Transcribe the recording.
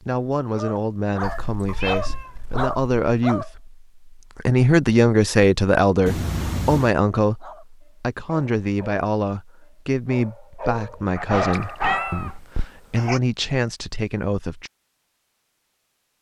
Now one was an old man of comely face, and the other a youth. And he heard the younger say to the elder, "O my uncle, I conjure thee by Allah, give me back my cousin." And when he chanced to take an oath of